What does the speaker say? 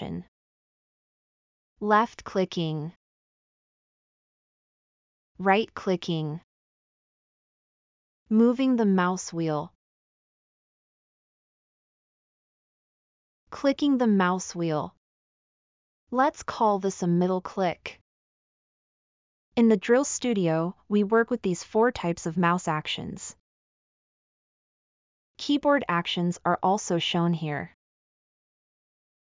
Left-clicking. Right-clicking. Moving the mouse wheel. Clicking the mouse wheel. Let's call this a middle click. In the Drill Studio, we work with these 4 types of mouse actions. Keyboard actions are also shown here.